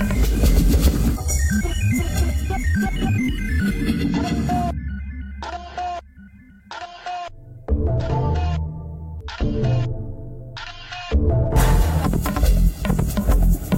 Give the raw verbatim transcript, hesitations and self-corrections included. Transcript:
(no speech)